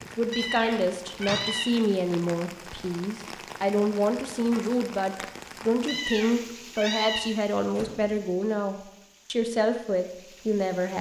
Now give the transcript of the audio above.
It would be kindest not to see me anymore, please. I don't want to seem rude, but don't you think perhaps you had almost better go now? Yourself with, you never have.